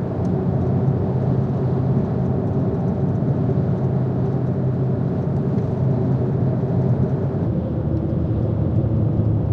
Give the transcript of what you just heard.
(no speech)